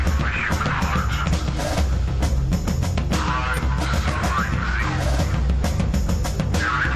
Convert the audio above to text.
(no speech)